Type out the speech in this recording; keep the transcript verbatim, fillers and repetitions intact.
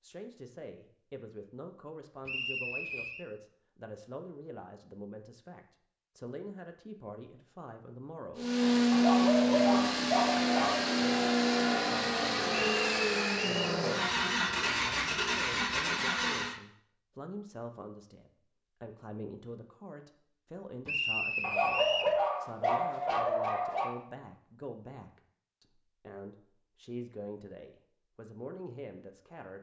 Strange to say, it was with no corresponding jubilation of spirits that I slowly realized the momentous fact. Selena had a tea party at five on the morrow. Flung himself on the step, and climbing into the cart, fell in the straw at the bottom. Sudden laugh felt like go back, go back, and she's going today was a morning hymn that scattered